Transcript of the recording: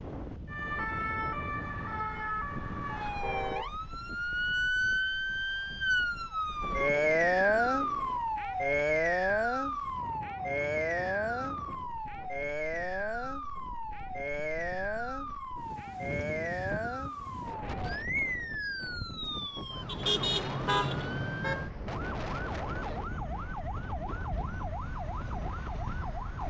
(no speech)